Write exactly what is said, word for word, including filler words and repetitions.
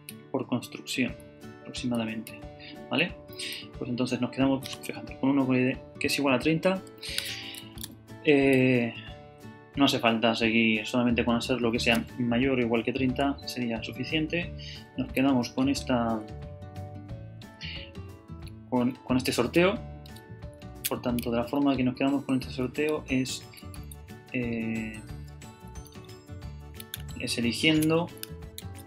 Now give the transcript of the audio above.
por construcción aproximadamente, ¿vale? Pues entonces nos quedamos, fíjate, con uno que es igual a treinta. Eh, no hace falta seguir, solamente con hacer lo que sea mayor o igual que treinta sería suficiente. Nos quedamos con esta con, con este sorteo. Por tanto, de la forma que nos quedamos con este sorteo es eh, es eligiendo